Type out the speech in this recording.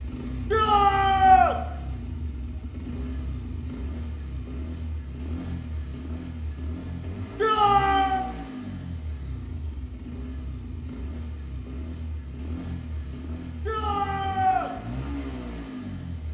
(no speech)